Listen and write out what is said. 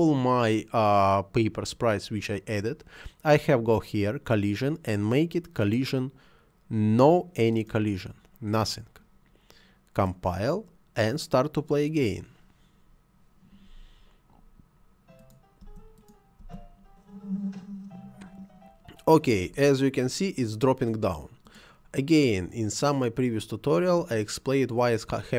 all my paper sprites which I added, I have go here, collision, and make it collision, no any collision, nothing. Compile and start to play again. Okay, as you can see, it's dropping down. Again, in some my previous tutorial, I explained why it's happening